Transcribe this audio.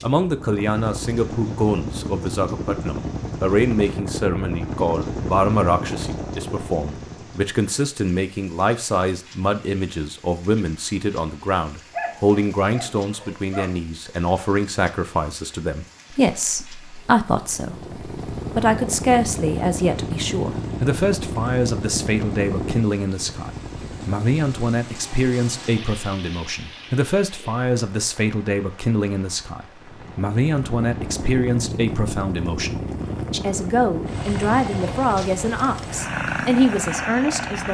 Among the Kalyana Singapore Gons of Visakhapatnam, a rain-making ceremony called Varma Rakshasi is performed, which consists in making life-sized mud images of women seated on the ground, holding grindstones between their knees and offering sacrifices to them. Yes, I thought so, but I could scarcely as yet be sure. The first fires of this fatal day were kindling in the sky. Marie Antoinette experienced a profound emotion. The first fires of this fatal day were kindling in the sky. Marie Antoinette experienced a profound emotion. As a goad, and driving the frog as an ox, and he was as earnest as though